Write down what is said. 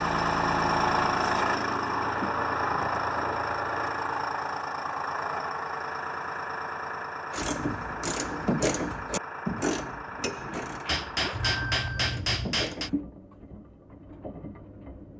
(no speech)